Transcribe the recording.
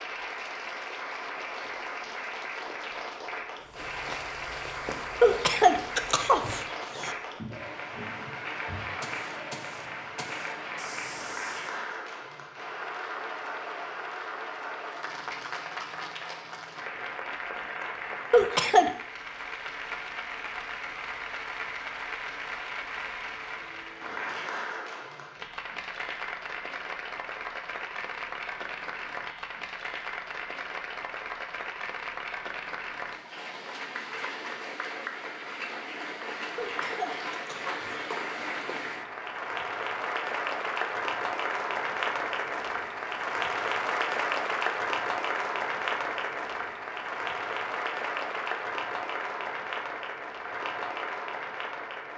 (no speech)